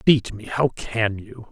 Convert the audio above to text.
Beat me, how can you?